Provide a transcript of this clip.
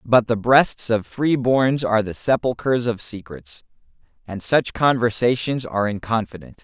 But the breasts of freeborns are the sepulchres of secrets, and such conversations are in confidence.